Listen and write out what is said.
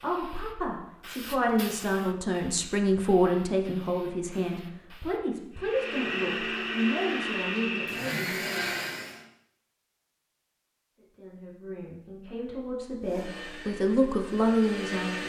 "Oh, Papa," she cried in a startled tone, springing forward and taking hold of his hand. "Please don't look. You know you shall leave it over here." Set down her broom and came towards the bed with a look of loving anxiety.